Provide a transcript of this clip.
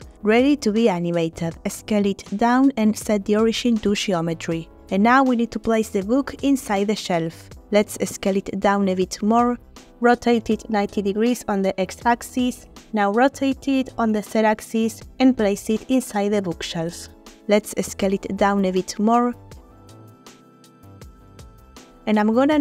ready to be animated. Scale it down and set the origin to geometry. And now we need to place the book inside the shelf. Let's scale it down a bit more. Rotate it 90 degrees on the x-axis. Now rotate it on the z-axis and place it inside the bookshelf. Let's scale it down a bit more. And I'm gonna